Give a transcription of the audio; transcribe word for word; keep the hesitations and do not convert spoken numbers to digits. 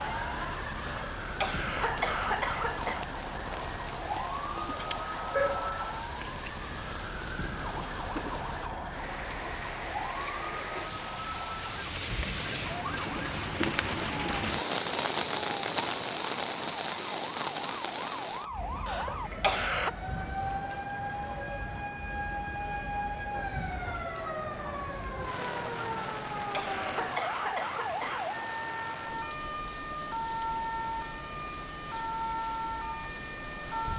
(no speech)